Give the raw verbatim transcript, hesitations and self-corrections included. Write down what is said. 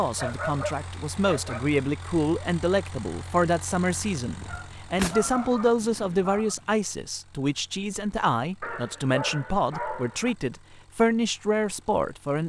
clause of the contract was most agreeably cool and delectable for that summer season, and the sample doses of the various ices to which Cheese and I, not to mention Pod, were treated, furnished rare sport for an